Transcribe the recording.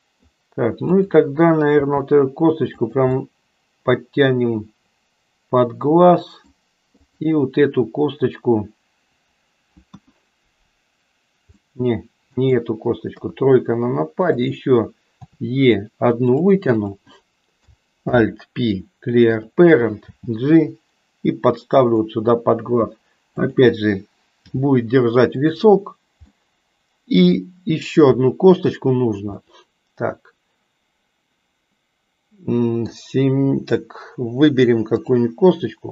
Так, ну и тогда, наверное, вот эту косточку прям подтянем под глаз. И вот эту косточку, не эту косточку, тройка на нападе, еще Е одну вытяну, Alt-P, Clear Parent, G и подставлю вот сюда под глаз. Опять же будет держать висок. И еще одну косточку нужно. Так, выберем какую-нибудь косточку.